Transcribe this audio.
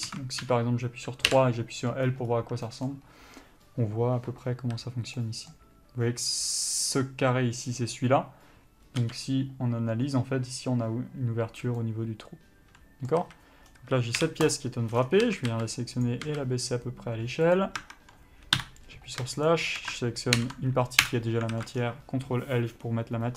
Donc si par exemple j'appuie sur 3 et j'appuie sur L pour voir à quoi ça ressemble, on voit à peu près comment ça fonctionne ici. Vous voyez que ce carré ici, c'est celui-là. Donc si on analyse, en fait, ici on a une ouverture au niveau du trou. D'accord? Donc là j'ai cette pièce qui est unwrappée, je viens la sélectionner et la baisser à peu près à l'échelle. J'appuie sur slash, je sélectionne une partie qui a déjà la matière, CTRL L pour mettre la matière.